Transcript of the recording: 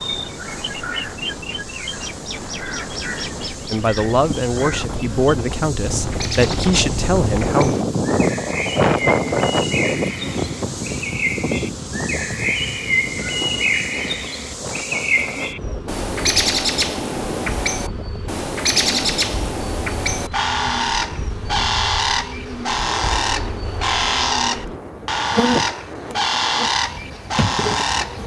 And by the love and worship he bore to the Countess, that he should tell him how